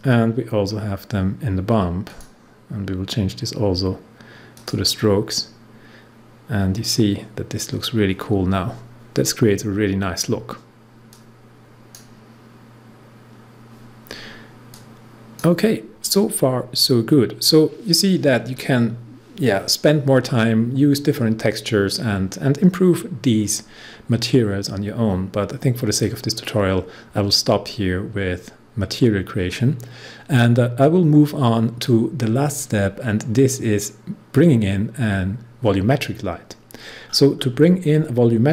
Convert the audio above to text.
And we also have them in the bump, and we will change this also to the strokes. And you see that this looks really cool now. This creates a really nice look. Okay, so far so good. So you see that you can spend more time, use different textures and improve these materials on your own. But I think for the sake of this tutorial, I will stop here with material creation, and I will move on to the last step, and this is bringing in an volumetric light. So to bring in a volumetric